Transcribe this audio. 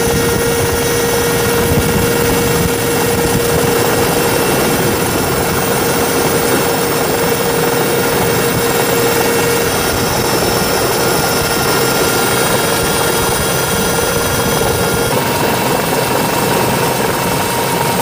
(no speech)